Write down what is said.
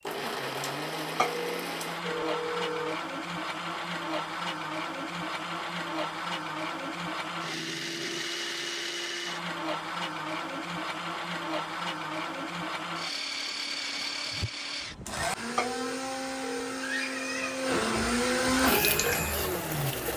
(no speech)